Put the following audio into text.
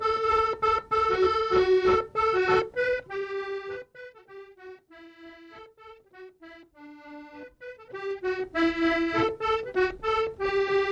(no speech)